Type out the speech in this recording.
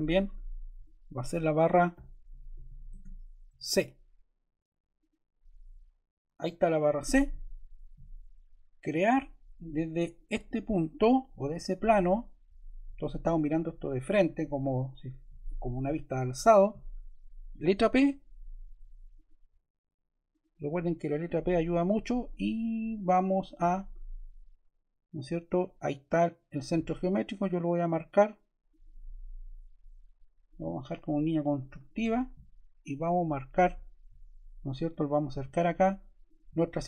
también va a ser la barra C. Ahí está la barra C. Crear desde este punto o de ese plano. Entonces estamos mirando esto de frente como una vista de alzado. Letra P. Recuerden que la letra P ayuda mucho y vamos a, ¿no es cierto? Ahí está el centro geométrico. Yo lo voy a marcar. Lo voy a bajar como línea constructiva y vamos a marcar, ¿no es cierto? Vamos a acercar acá nuestra